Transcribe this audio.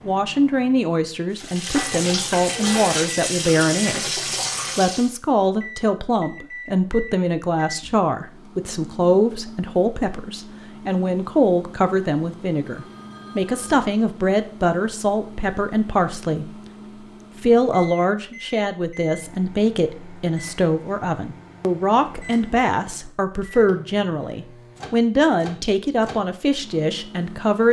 Wash and drain the oysters and put them in salt and water that will bear an egg. Let them scald till plump and put them in a glass jar with some cloves and whole peppers, and when cold, cover them with vinegar. Make a stuffing of bread, butter, salt, pepper, and parsley. Fill a large shad with this and bake it in a stove or oven. Rock and bass are preferred generally. When done, take it up on a fish dish and cover it